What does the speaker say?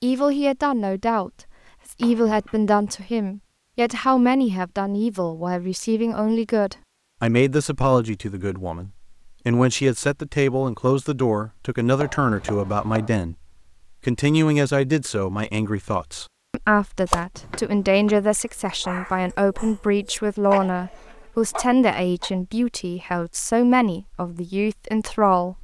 Evil he had done, no doubt, as evil had been done to him. Yet how many have done evil while receiving only good? I made this apology to the good woman, and when she had set the table and closed the door, took another turn or two about my den, continuing as I did so my angry thoughts. After that, to endanger their succession by an open breach with Lorna, whose tender age and beauty held so many of the youth in thrall.